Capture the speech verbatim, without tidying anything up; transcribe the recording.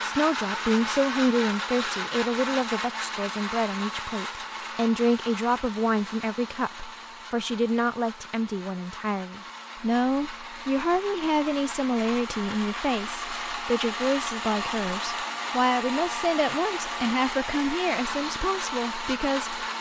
Snowdrop, being so hungry and thirsty, ate a little of the vegetables and bread on each plate, and drank a drop of wine from every cup, for she did not like to empty one entirely. "No, you hardly have any similarity in your face, but your voice is like hers. Why, we must send at once and have her come here as soon as possible, because